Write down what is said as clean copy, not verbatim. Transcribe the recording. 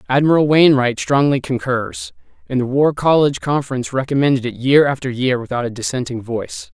Admiral Wainwright strongly concurs, and the War College Conference recommended it year after year without a dissenting voice.